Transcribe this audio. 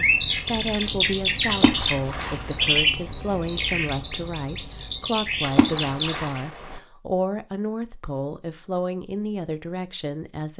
That end will be a south pole if the current is flowing from left to right, clockwise around the bar, or a north pole if flowing in the other direction as